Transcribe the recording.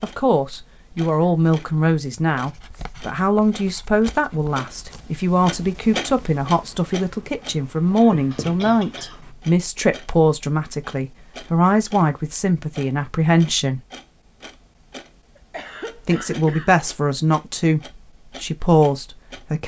Of course, you are all milk and roses now, but how long do you suppose that will last, if you are to be cooped up in a hot stuffy little kitchen from morning till night?" Miss Tripp paused dramatically, her eyes wide with sympathy and apprehension. "Thinks it will be best for us not to—" She paused, her